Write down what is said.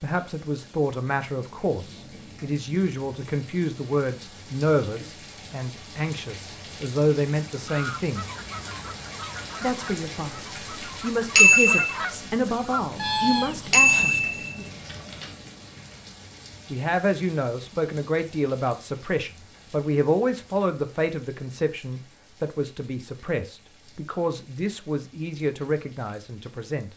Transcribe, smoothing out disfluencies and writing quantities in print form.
Perhaps it was thought a matter of course. It is usual to confuse the words nervous and anxious as though they meant the same thing. That's for your father. You must get his advice, and above all, you must act on it. We have, as you know, spoken a great deal about suppression, but we have always followed the fate of the conception that was to be suppressed, because this was easier to recognize and to present.